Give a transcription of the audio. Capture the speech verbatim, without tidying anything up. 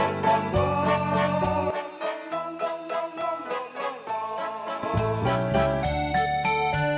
(no speech)